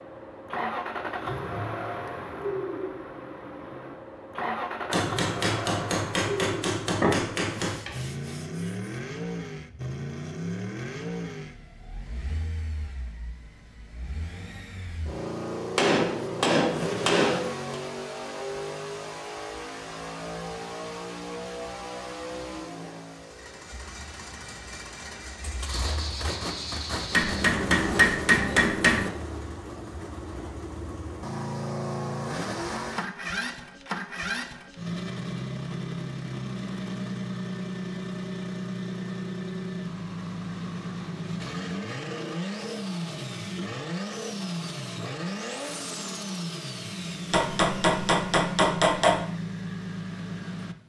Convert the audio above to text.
(no speech)